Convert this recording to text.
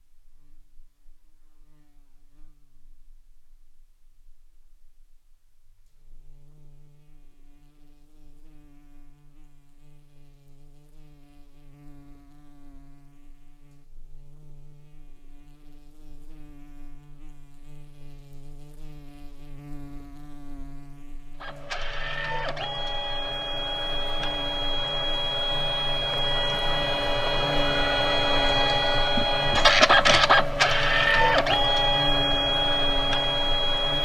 (no speech)